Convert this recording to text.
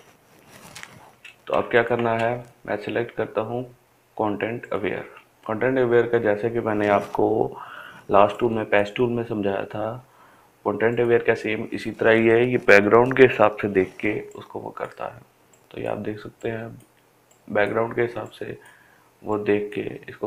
तो अब क्या करना है, मैं सिलेक्ट करता हूँ कंटेंट अवेयर। कंटेंट अवेयर का जैसे कि मैंने आपको लास्ट टूल में पैच टूल में समझाया था, कंटेंट अवेयर का सेम इसी तरह ही है, ये बैकग्राउंड के हिसाब से देख के उसको वो करता है। तो ये आप देख सकते हैं बैकग्राउंड के हिसाब से वो देख के इसको